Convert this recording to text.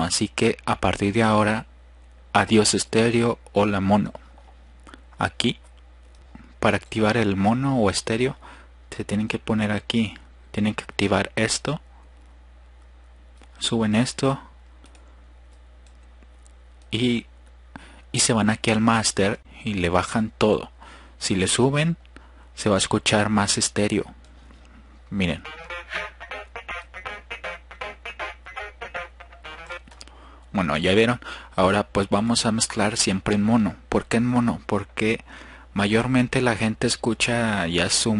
Así que a partir de ahora, adiós estéreo, hola mono. Aquí, para activar el mono o estéreo, se tienen que poner aquí. Tienen que activar esto. Suben esto. Y se van aquí al master y le bajan todo. Si le suben, se va a escuchar más estéreo. Miren. Bueno, ya vieron. Ahora pues vamos a mezclar siempre en mono. ¿Por qué en mono? Porque mayormente la gente escucha ya su